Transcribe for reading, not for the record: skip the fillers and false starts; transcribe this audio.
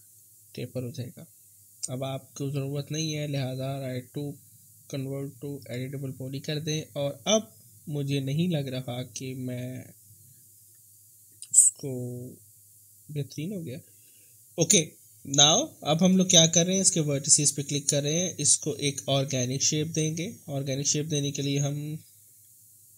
Taper हो जाएगा। अब आपको ज़रूरत नहीं है, लिहाजा right to convert to editable poly कर दें। और अब मुझे नहीं लग रहा कि मैं इसको बेहतरीन हो गया। ओके नाउ अब हम लोग क्या कर रहे हैं, इसके वर्टिसेस पे क्लिक कर रहे हैं, इसको एक ऑर्गेनिक शेप देंगे। ऑर्गेनिक शेप देने के लिए हम